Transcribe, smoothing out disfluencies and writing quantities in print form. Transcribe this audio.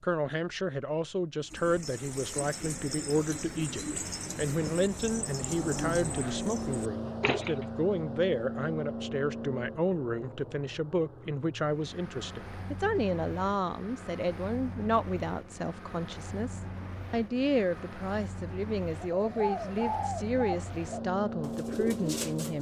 Colonel Hampshire had also just heard that he was likely to be ordered to Egypt, and when Linton and he retired to the smoking room, instead of going there, I went upstairs to my own room to finish a book in which I was interested. "It's only an alarm," said Edwin, not without self-consciousness. The idea of the price of living as the Aubreys lived seriously startled the prudence in him.